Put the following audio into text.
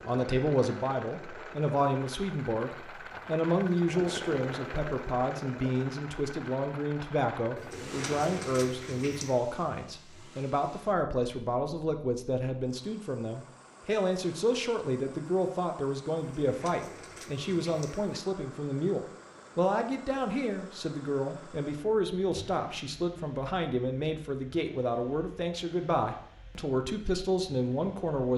On the table was a Bible and a volume of Swedenborg, and among the usual strings of pepper pods and beans and twisted long green tobacco were drying herbs and roots of all kinds, and about the fireplace were bottles of liquids that had been stewed from them. Hale answered so shortly that the girl thought there was going to be a fight, and she was on the point of slipping from the mule. "Well, I get down here," said the girl, and before his mule stopped, she slid from behind him and made for the gate without a word of thanks or goodbye, till where 2 pistols and in one corner was